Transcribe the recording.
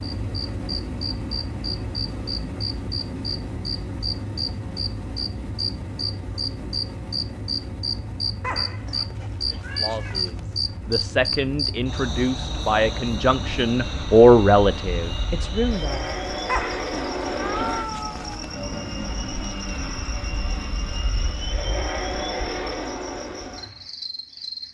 Clauses. The second introduced by a conjunction or relative. It's ruined.